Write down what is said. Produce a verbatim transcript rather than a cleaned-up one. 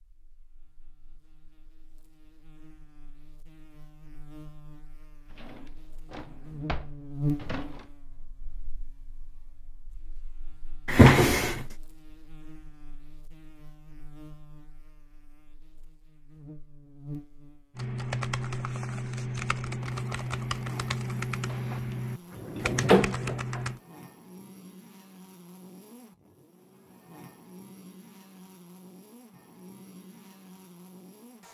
(no speech)